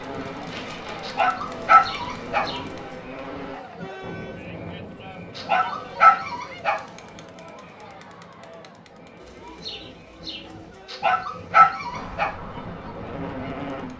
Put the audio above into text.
(no speech)